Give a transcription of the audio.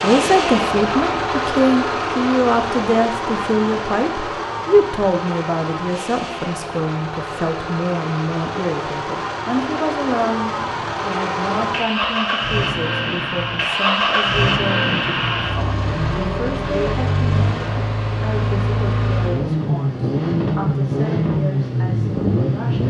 Was that the footman who came to you after death to fill your pipe? You told me about it yourself. Raskolnikov felt more and more irritated. When he was alone, he had not done 20 paces before he sank as usual into deep thought. The first day had been I visited various haunts. After 7 years, I suddenly rushed